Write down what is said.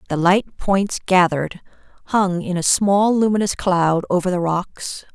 The light points gathered hung in a small luminous cloud over the rocks,